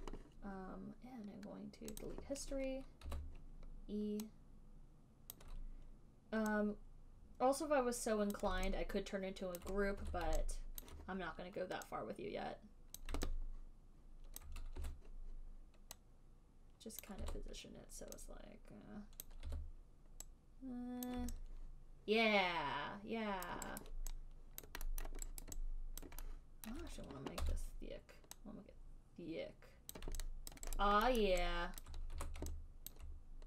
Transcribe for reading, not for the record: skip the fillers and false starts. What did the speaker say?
And I'm going to delete history, E. Also, if I was so inclined, I could turn it into a group, but I'm not going to go that far with you yet. Just kind of position it so it's like, yeah. I actually want to make this thick. I want to make it thick. Oh, yeah.